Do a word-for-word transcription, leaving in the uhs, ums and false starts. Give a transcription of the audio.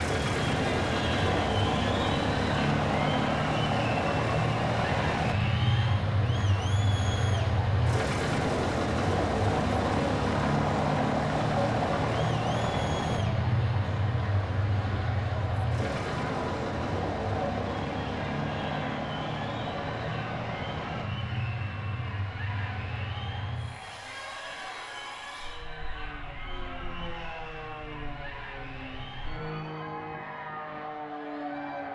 (no speech)